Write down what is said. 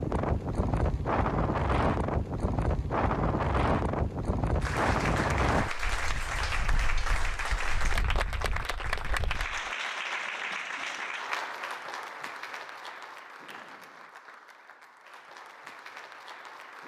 (no speech)